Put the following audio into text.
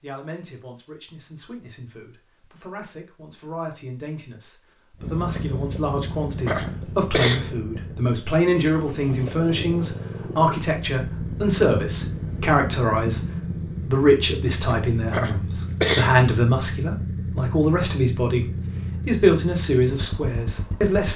The Alimentive wants richness and sweetness in food. The Thoracic wants variety and daintiness. But the Muscular wants large quantities of plain food. The most plain and durable things in furnishings, architecture and service characterise the rich of this type in their homes. The hand of the Muscular, like all the rest of his body, is built in a series of squares. There's less